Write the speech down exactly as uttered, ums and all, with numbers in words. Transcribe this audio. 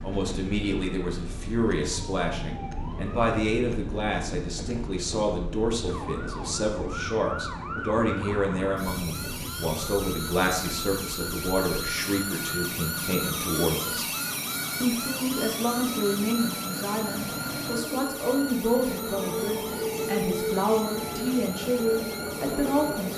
Almost immediately there was a furious splashing, and by the aid of the glass I distinctly saw the dorsal fins of several sharks darting here and there among them, whilst over the glassy surface of the water a shriek or two came faintly towards us. Indeed, as long as he remained on his island, was Spot's only boat had gone adrift, and his flour, tea and sugar had been all consumed.